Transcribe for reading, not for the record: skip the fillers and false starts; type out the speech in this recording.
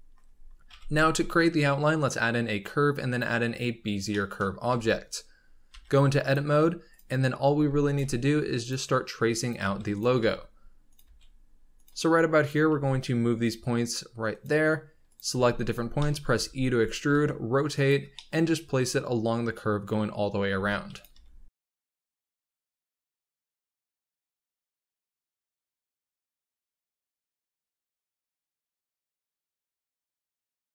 Now to create the outline, let's add in a curve and then add in a Bezier curve object. Go into edit mode, and then all we really need to do is just start tracing out the logo. So right about here, we're going to move these points right there, select the different points, press E to extrude, rotate, and just place it along the curve going all the way around.